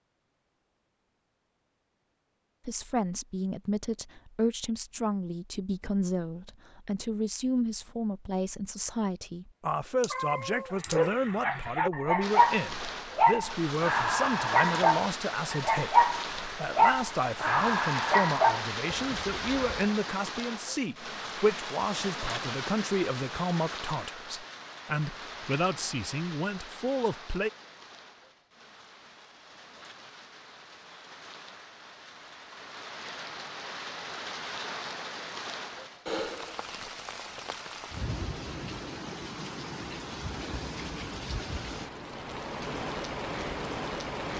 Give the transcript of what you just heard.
His friends, being admitted, urged him strongly to be consoled, and to resume his former place in society. Our first object was to learn what part of the world we were in. This we were for some time at a loss to ascertain. At last I found from former observations that we were in the Caspian Sea, which washes part of the country of the Kalmuck Tartars, and, without ceasing, went full of